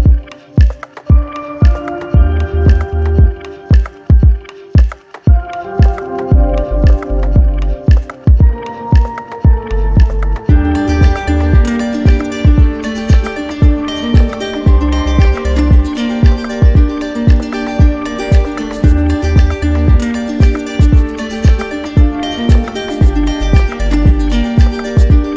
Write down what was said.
(no speech)